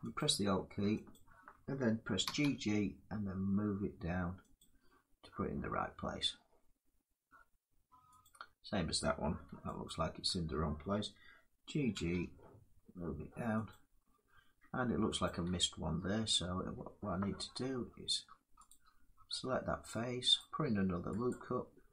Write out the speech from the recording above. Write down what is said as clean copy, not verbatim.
You press the Alt key and then press GG and then move it down to put it in the right place. Same as that one, that looks like it's in the wrong place. GG, move it down, and it looks like I missed one there, so what I need to do is select that face, put in another loop cut,